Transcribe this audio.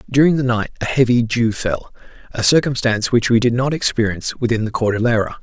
During the night, a heavy dew fell, a circumstance which we did not experience within the Cordillera.